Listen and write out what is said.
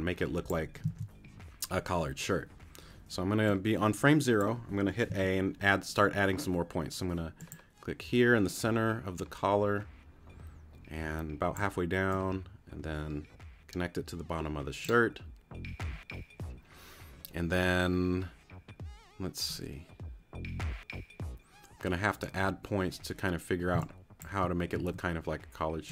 make it look like a collared shirt. So I'm going to be on frame 0. I'm going to hit A and start adding some more points. So I'm going to click here in the center of the collar and about halfway down, and then connect it to the bottom of the shirt. And then, let's see, I'm going to have to add points to kind of figure out how to make it look kind of like a collared shirt.